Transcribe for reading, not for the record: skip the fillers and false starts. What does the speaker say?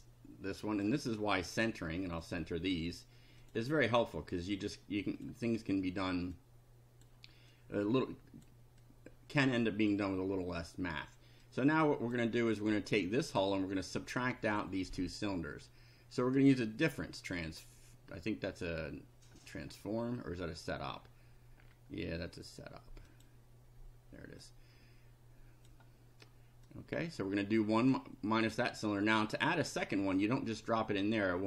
this one, and this is why centering, and I'll center these, is very helpful, because things can be done can end up being done with a little less math. So now what we're going to do is we're going to take this hull and we're going to subtract out these two cylinders. So we're going to use a difference I think that's a transform, or is that a setup? Yeah, that's a setup. There it is. Okay, so we're going to do 1 minus that cylinder. Now, to add a second one, you don't just drop it in there.